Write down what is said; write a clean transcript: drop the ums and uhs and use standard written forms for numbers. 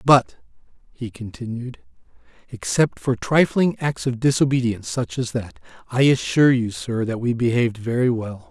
But, he continued, except for trifling acts of disobedience such as that, I assure you, sir, that we behaved very well.